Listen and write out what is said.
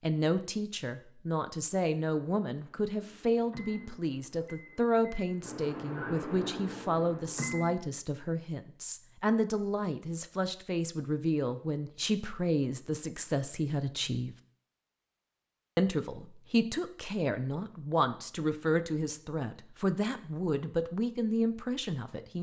and no teacher, not to say no woman, could have failed to be pleased at the thorough painstaking with which he followed the slightest of her hints, and the delight his flushed face would reveal when she praised the success he had achieved. At intervals he took care not once to refer to his threat, for that would but weaken the impression of it. He